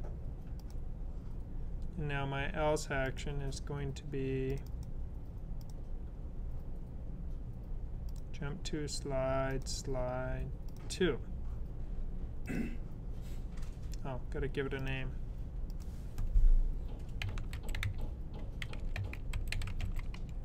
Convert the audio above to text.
And now my else action is going to be jump to slide, slide 2. Oh, gotta give it a name.